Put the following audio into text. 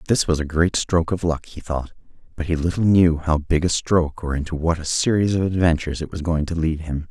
This was a great stroke of luck, he thought, but he little knew how big a stroke or into what a series of adventures it was going to lead him.